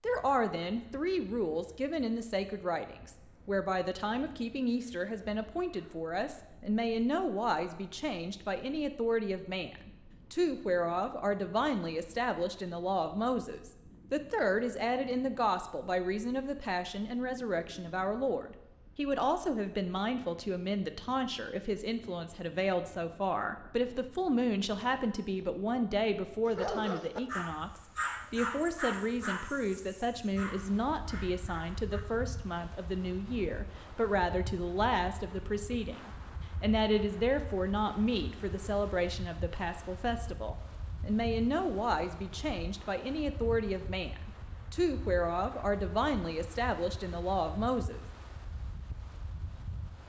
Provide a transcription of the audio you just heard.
There are, then, 3 rules given in the sacred writings, whereby the time of keeping Easter has been appointed for us, and may in no wise be changed by any authority of man, 2 whereof are divinely established in the law of Moses. The 3rd is added in the Gospel by reason of the passion and resurrection of our Lord. He would also have been mindful to amend the tonsure if his influence had availed so far, but if the full moon shall happen to be but 1 day before the time of the equinox, the aforesaid reason proves that such moon is not to be assigned to the 1st month of the new year, but rather to the last of the preceding, and that it is therefore not meet for the celebration of the Paschal festival, and may in no wise be changed by any authority of man, 2 whereof are divinely established in the law of Moses.